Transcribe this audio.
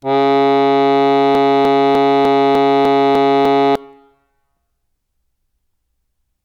(no speech)